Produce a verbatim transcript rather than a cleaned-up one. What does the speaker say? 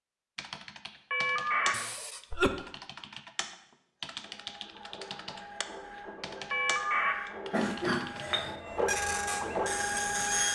(no speech)